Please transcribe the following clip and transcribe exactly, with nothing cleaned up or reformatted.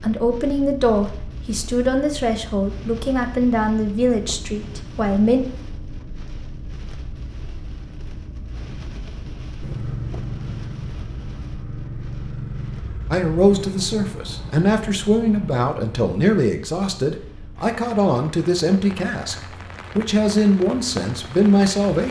and opening the door, he stood on the threshold looking up and down the village street, while Min... I arose to the surface, and after swimming about until nearly exhausted, I caught on to this empty cask, which has in one sense been my salvation.